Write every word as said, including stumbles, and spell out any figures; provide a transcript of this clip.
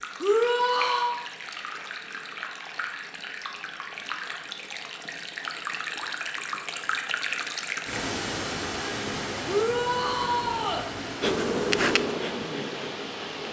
(no speech)